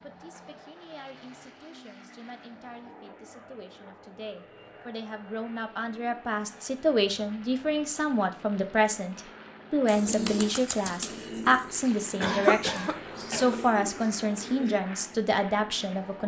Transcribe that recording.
But these pecuniary institutions do not entirely fit the situation of today, for they have grown up under a past situation differing somewhat from the present. The influence of the leisure class acts in the same direction, so far as concerns hindrance to the adoption of a